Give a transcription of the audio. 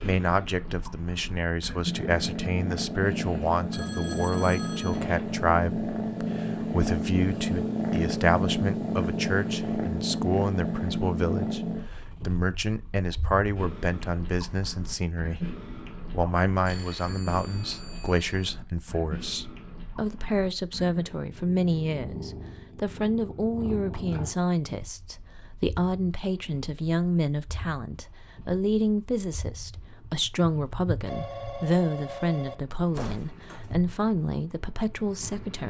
main object of the missionaries was to ascertain the spiritual wants of the warlike Chilkat tribe, with a view to the establishment of a church and school in their principal village. The merchant and his party were bent on business and scenery, while my mind was on the mountains, glaciers, and forests. Of the Paris Observatory for many years, the friend of all European scientists, the ardent patron of young men of talent, a leading physicist, a strong Republican, though the friend of Napoleon, and finally the perpetual secretary